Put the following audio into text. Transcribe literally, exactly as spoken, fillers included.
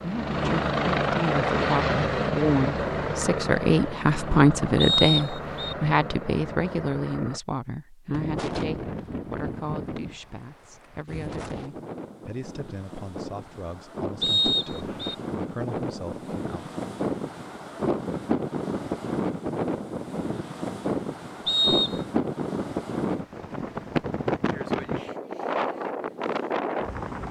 Six or eight half pints of it a day. I had to bathe regularly in this water, and I had to take what are called douche baths every other day. Eddie stepped in upon the soft rugs almost on tiptoe, and the colonel himself came out.